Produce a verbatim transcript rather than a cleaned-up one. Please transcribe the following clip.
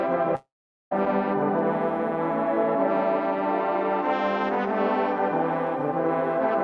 (no speech)